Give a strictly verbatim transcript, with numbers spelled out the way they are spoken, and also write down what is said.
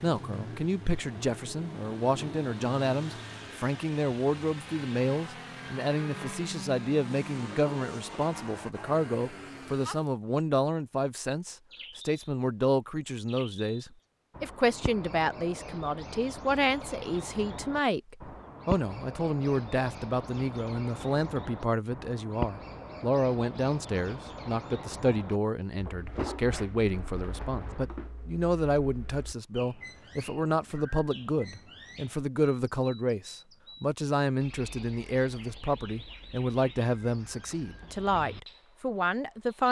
Now, Colonel, can you picture Jefferson, or Washington, or John Adams franking their wardrobes through the mails and adding the facetious idea of making the government responsible for the cargo for the sum of one dollar and five cents? Statesmen were dull creatures in those days. If questioned about these commodities, what answer is he to make? Oh no, I told him you were daft about the Negro and the philanthropy part of it, as you are. Laura went downstairs, knocked at the study door, and entered, scarcely waiting for the response. But you know that I wouldn't touch this bill if it were not for the public good, and for the good of the colored race, much as I am interested in the heirs of this property and would like to have them succeed. To light. For one, the